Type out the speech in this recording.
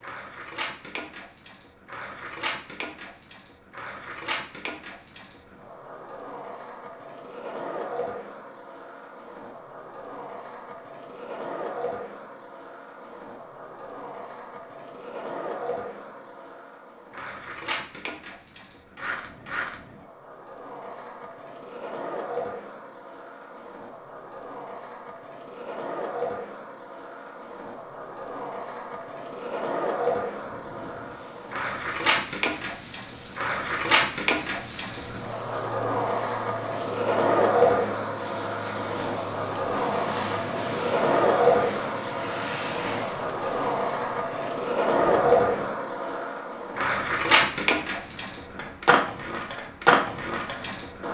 (no speech)